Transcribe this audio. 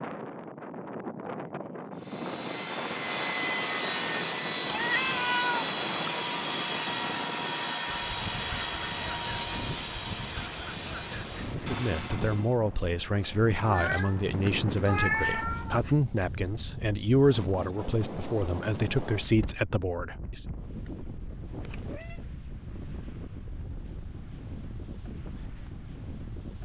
Admit that their moral place ranks very high among the nations of antiquity. Cotton, napkins, and ewers of water were placed before them as they took their seats at the board.